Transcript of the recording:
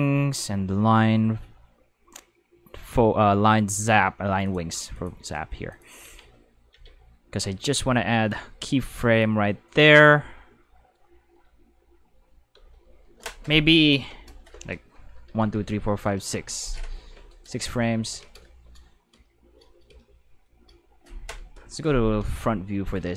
and the line line wings for Zap here, because I just want to add keyframe right there. Maybe like 1, 2, 3, 4, 5, 6 frames. Let's go to front view for this.